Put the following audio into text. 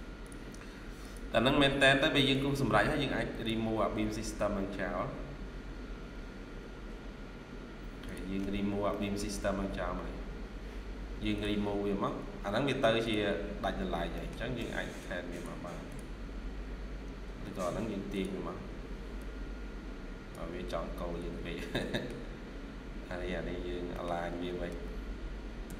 แต่นั่งเมนเทนแต่ไปยืนกุ้งสำไรให้ยังไงรีโมว์บีมซิสเต็มมันเช้ายืนรีโมว์บีมซิสเต็มมันเช้าเลยยืนรีโมว์มั้งอันนั้นมีเตอร์เชียดันจะลายใหญ่จังยังไงแทนมีมาบ้างแล้วก็นั่งยืนตีนมั้งวิจารณ์เกายืนไปอันนี้ยืนอะไรมีไว้